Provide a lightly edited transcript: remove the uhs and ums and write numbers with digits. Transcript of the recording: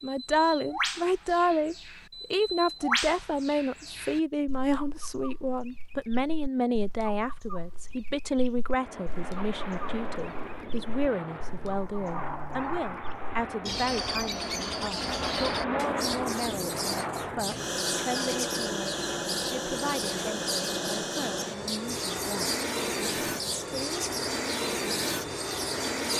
My darling, even after death I may not see thee, my own sweet one. But many and many a day afterwards he bitterly regretted his omission of duty, his weariness of well-doing, and will, out of the very kindness of his heart, talk more and more merrily than ever, but, trembling at the words, he had provided against him by a first and unusual plan.